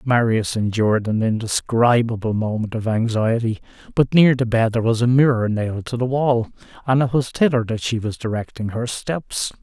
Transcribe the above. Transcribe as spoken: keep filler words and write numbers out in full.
Marius endured an indescribable moment of anxiety, but near the bed there was a mirror nailed to the wall, and it was thither that she was directing her steps.